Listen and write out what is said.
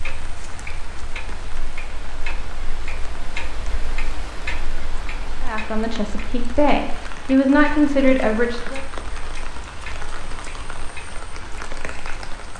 On the Chesapeake Bay. He was not considered a rich